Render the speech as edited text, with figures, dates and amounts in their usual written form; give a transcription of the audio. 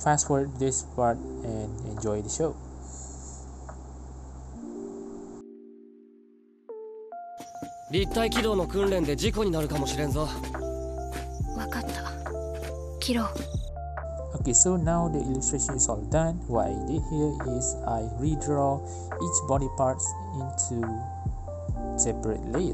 Fast forward this part and enjoy the show.立体起動の訓練で事故になるかもしれんぞ。わかった。切ろう。Okay, so now the illustration is all done. What I did here is I redraw each body parts into separate layers.